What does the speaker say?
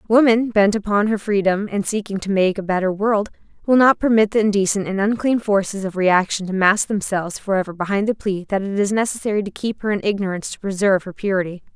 Woman, bent upon her freedom and seeking to make a better world, will not permit the indecent and unclean forces of reaction to mask themselves forever behind the plea that it is necessary to keep her in ignorance to preserve her purity.